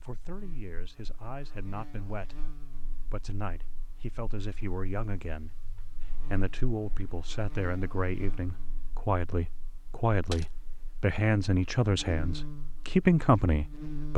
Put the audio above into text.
For 30 years his eyes had not been wet, but tonight he felt as if he were young again. And the two old people sat there in the gray evening, quietly, their hands in each other's hands, keeping company,